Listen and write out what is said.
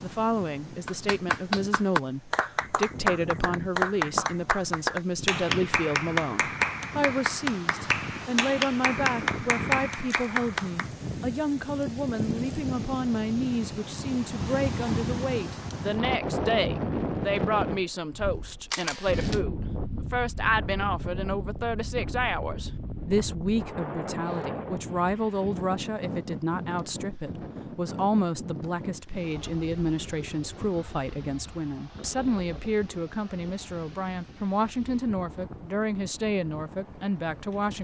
The following is the statement of Mrs. Nolan, dictated upon her release in the presence of Mr. Dudley Field Malone. I was seized and laid on my back where 5 people held me, a young colored woman leaping upon my knees which seemed to break under the weight. The next day, they brought me some toast and a plate of food. The first I'd been offered in over 36 hours. This week of brutality, which rivaled old Russia if it did not outstrip it, was almost the blackest page in the administration's cruel fight against women. Suddenly appeared to accompany Mr. O'Brien from Washington to Norfolk, during his stay in Norfolk, and back to Washington.